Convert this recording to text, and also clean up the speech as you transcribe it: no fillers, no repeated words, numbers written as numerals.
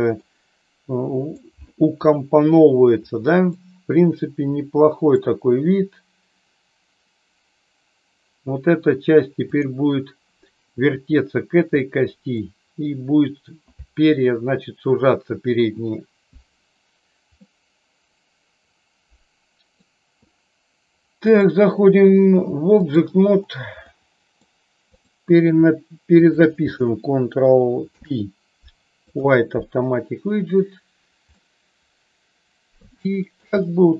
укомпоновывается, да. В принципе, неплохой такой вид. Вот эта часть теперь будет вертеться к этой кости и будет перья, значит, сужаться передние. Так, заходим в Object Mode, перезаписываем Ctrl-P, White Automatic Widget. И как бы